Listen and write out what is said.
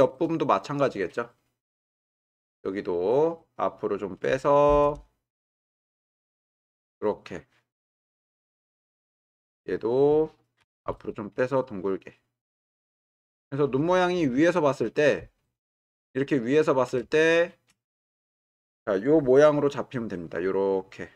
옆부분도 마찬가지겠죠. 여기도 앞으로 좀 빼서 이렇게, 얘도 앞으로 좀 빼서 둥글게. 그래서 눈 모양이 위에서 봤을 때, 이렇게 위에서 봤을 때, 자, 요 모양으로 잡히면 됩니다. 요렇게.